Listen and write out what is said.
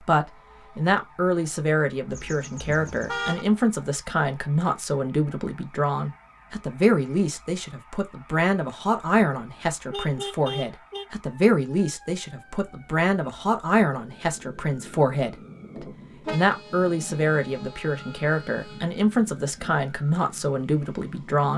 But in that early severity of the Puritan character, an inference of this kind could not so indubitably be drawn. At the very least, they should have put the brand of a hot iron on Hester Prynne's forehead. At the very least, they should have put the brand of a hot iron on Hester Prynne's forehead. In that early severity of the Puritan character, an inference of this kind could not so indubitably be drawn.